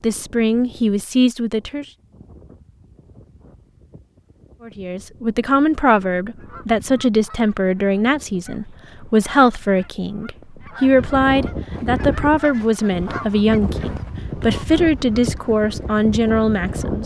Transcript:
This spring, he was seized with a courtiers with the common proverb that such a distemper during that season was health for a king. He replied that the proverb was meant of a young king, but fitter to discourse on general maxims.